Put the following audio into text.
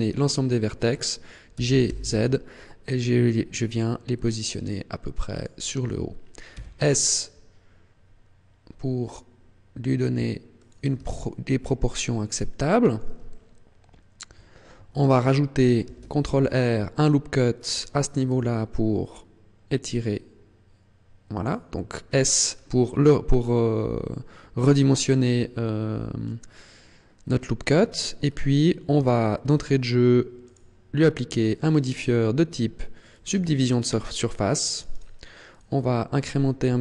l'ensemble des vertex G, Z, et je viens les positionner à peu près sur le haut. S, pour lui donner des proportions acceptables, on va rajouter CTRL R, un loop cut à ce niveau-là pour étirer. Voilà, donc S pour redimensionner notre loop cut, et puis on va d'entrée de jeu lui appliquer un modifieur de type subdivision de surface. On va incrémenter un